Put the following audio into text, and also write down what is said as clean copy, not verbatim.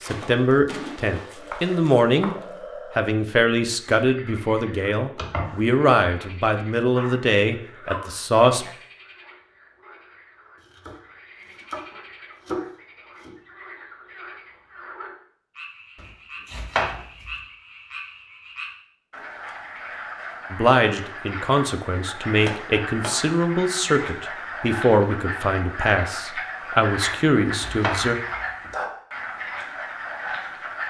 September 10th. In the morning, having fairly scudded before the gale, we arrived by the middle of the day at the sauce. Obliged in consequence to make a considerable circuit before we could find a pass. I was curious to observe.